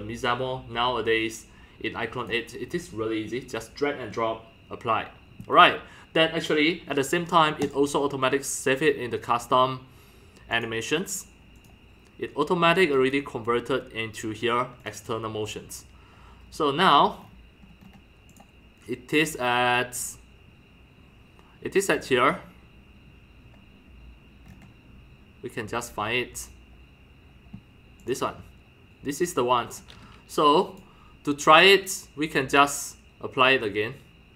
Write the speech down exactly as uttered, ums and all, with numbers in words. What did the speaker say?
Mizamo nowadays in iClone eight, it is really easy. Just drag and drop, apply. Alright, then actually at the same time, it also automatically save it in the custom animations. It automatically already converted into here external motions. So now it is at it is at here. We can just find it. This one. This is the one. So to try it, we can just apply it again.